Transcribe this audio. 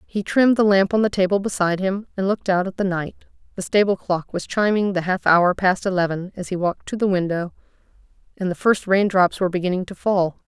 He trimmed the lamp on the table beside him and looked out at the night. The stable clock was chiming the half-hour past 11 as he walked to the window, and the first raindrops were beginning to fall.